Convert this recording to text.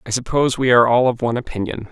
I suppose we are all of one opinion.